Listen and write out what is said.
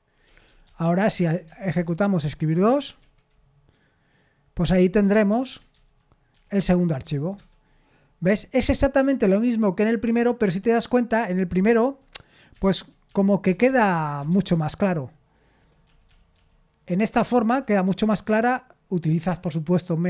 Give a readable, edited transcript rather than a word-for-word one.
Ahora si ejecutamos escribir 2, pues ahí tendremos el segundo archivo. ¿Ves? Es exactamente lo mismo que en el primero, pero si te das cuenta, en el primero, pues como que queda mucho más claro. En esta forma queda mucho más clara, utilizas por supuesto